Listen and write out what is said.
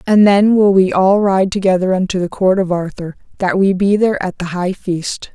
And then will we all ride together unto the court of Arthur, that we be there at the high feast.